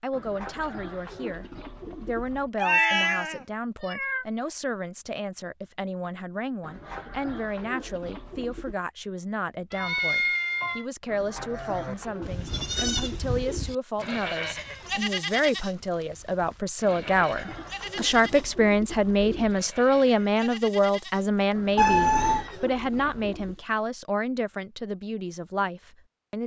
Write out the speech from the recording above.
I will go and tell her you are here." There were no bells in the house at Downport, and no servants to answer if anyone had rang one, and very naturally Theo forgot she was not at Downport. He was careless to a fault in some things, and punctilious to a fault in others, and he was very punctilious about Priscilla Gower. A sharp experience had made him as thoroughly a man of the world as a man may be, but it had not made him callous or indifferent to the beauties of life.